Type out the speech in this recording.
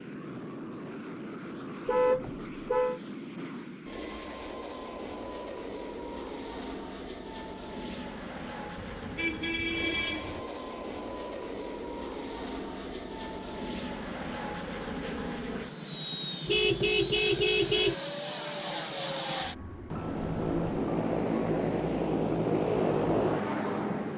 (no speech)